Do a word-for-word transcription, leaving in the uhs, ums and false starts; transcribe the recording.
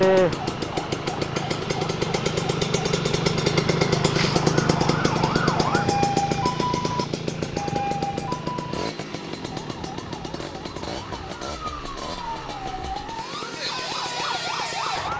(no speech)